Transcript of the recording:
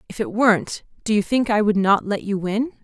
If it weren't, do you think I would not let you win?